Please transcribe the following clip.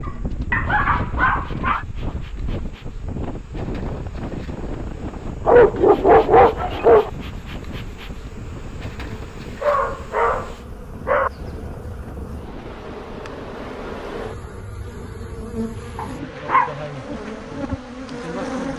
(no speech)